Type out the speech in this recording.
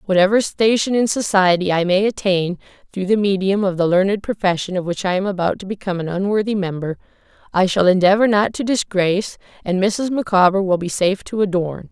Whatever station in society I may attain through the medium of the learned profession of which I am about to become an unworthy member, I shall endeavor not to disgrace, and Mrs. Micawber will be safe to adorn.